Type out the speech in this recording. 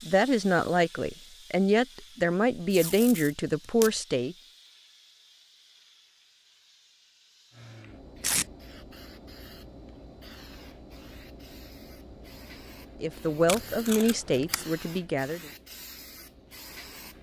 That is not likely, and yet there might be a danger to the poor state. If the wealth of many states were to be gathered.